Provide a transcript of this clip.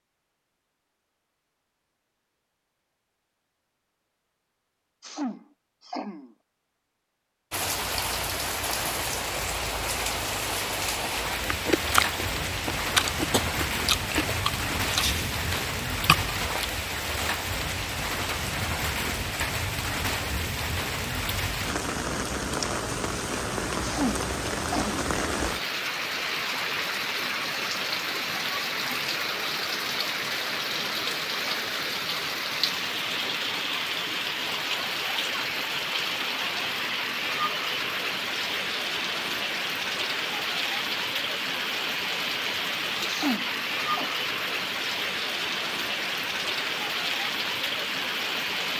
(no speech)